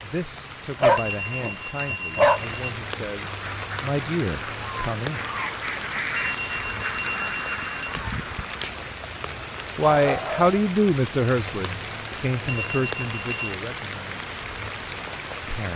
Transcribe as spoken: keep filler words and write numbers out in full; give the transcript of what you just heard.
This took her by the hand kindly, as one who says, "My dear, come in." "Why, how do you do, Mister Hurstwood?" came from the first individual recognized.